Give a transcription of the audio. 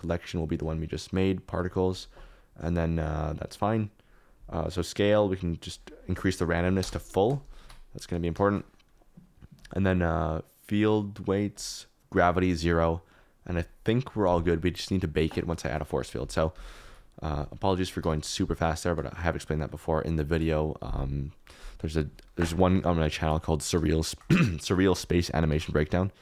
collection will be the one we just made, particles, and then that's fine. So scale, we can just increase the randomness to full. That's going to be important. And then field weights, gravity 0, and I think we're all good. We just need to bake it once I add a force field. So apologies for going super fast there, but I have explained that before in the video. There's one on my channel called Surreal Space Animation Breakdown.